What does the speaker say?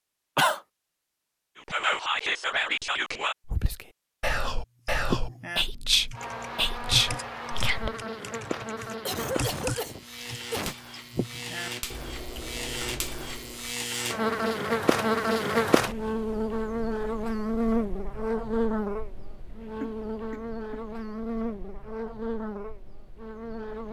Oblysky. L H